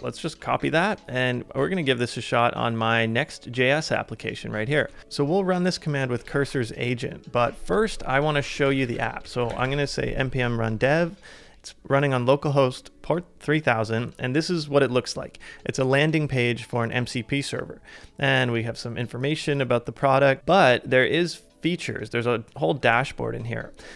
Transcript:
Let's just copy that, and we're going to give this a shot on my Next.js application right here. So we'll run this command with Cursor's agent, but first I want to show you the app. So I'm going to say npm run dev. It's running on localhost port 3000, and this is what it looks like. It's a landing page for an MCP server, and we have some information about the product, but there is features. There's a whole dashboard in here.